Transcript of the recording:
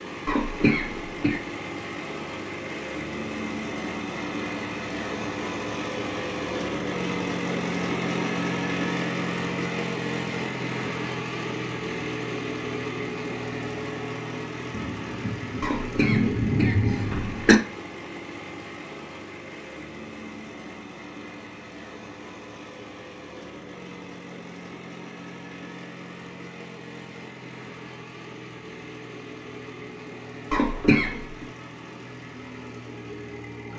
(no speech)